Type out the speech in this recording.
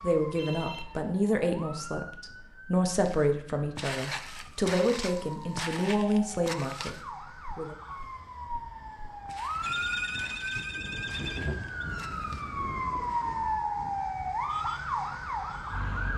They were given up, but neither ate nor slept, nor separated from each other, till they were taken into the New Orleans slave market.